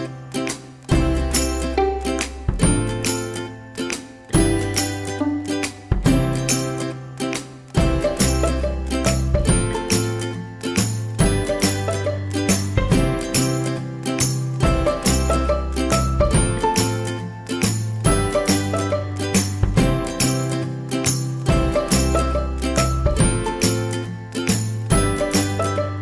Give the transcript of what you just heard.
(no speech)